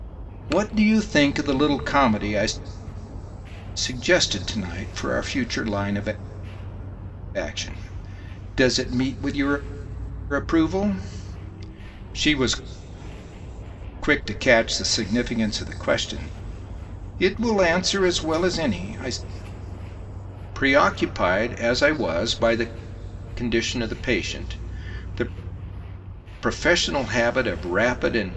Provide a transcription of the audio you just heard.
What do you think of the little comedy I suggested tonight for our future line of action? Does it meet with your approval?" She was quick to catch the significance of the question. "It will answer as well as any," I said. Preoccupied as I was by the condition of the patient, the professional habit of rapid and